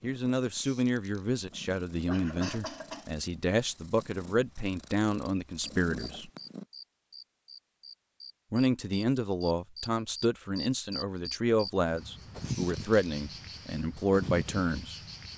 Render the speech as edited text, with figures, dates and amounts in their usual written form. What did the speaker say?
"Here's another souvenir of your visit," shouted the young inventor, as he dashed the bucket of red paint down on the conspirators. Running to the end of the loft, Tom stood for an instant over the trio of lads who were threatening and implored by turns.